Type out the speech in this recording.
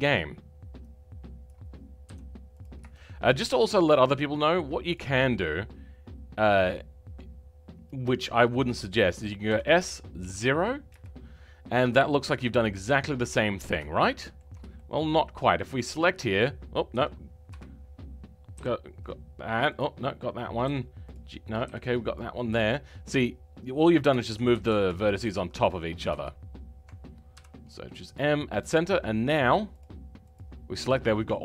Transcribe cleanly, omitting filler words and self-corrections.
game. Just to also let other people know, what you can do, which I wouldn't suggest, is you can go S0, and that looks like you've done exactly the same thing, right? Well, not quite. If we select here... Oh, no. Got that. Oh, no, got that one. No, okay, we've got that one there. See, all you've done is just move the vertices on top of each other. So just M at center, and now we select there, we've got